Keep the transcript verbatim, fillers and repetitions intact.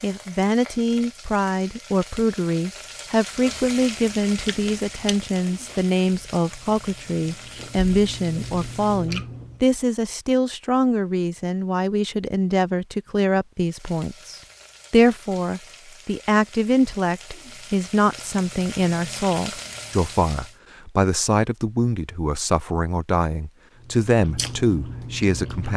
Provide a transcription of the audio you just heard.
if vanity, pride, or prudery have frequently given to these attentions the names of coquetry, ambition, or folly, this is a still stronger reason why we should endeavor to clear up these points. Therefore, the active intellect is not something in our soul. Your fire, by the side of the wounded who are suffering or dying, to them, too, she is a companion.